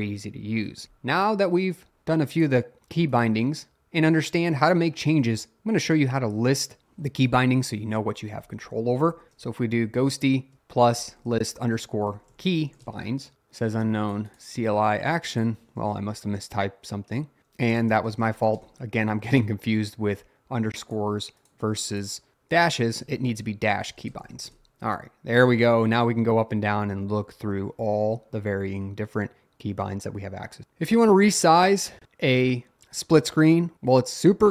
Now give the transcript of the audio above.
easy to use. Now that we've done a few of the key bindings and understand how to make changes, I'm going to show you how to list the key bindings so you know what you have control over. So if we do ghosty plus list underscore key binds, says unknown CLI action, well, I must have mistyped something. And that was my fault. Again, I'm getting confused with underscores versus dashes. It needs to be dash keybinds. All right, there we go. Now we can go up and down and look through all the varying different keybinds that we have access. If you want to resize a split screen, well, it's super